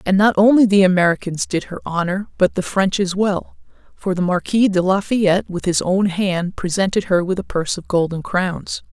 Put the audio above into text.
And not only the Americans did her honor, but the French as well, for the Marquis de Lafayette with his own hand presented her with a purse of golden crowns.